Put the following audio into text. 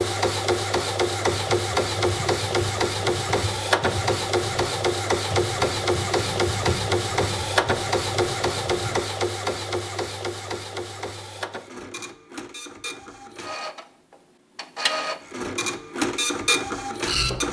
(no speech)